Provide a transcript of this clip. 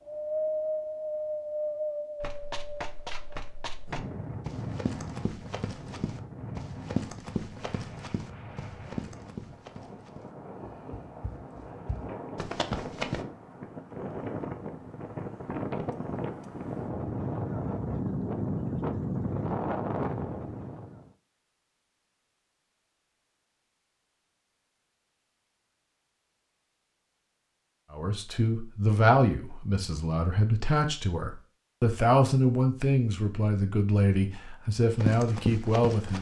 To the value Mrs. Louder had attached to her. 1,001 things, replied the good lady, as if now to keep well with him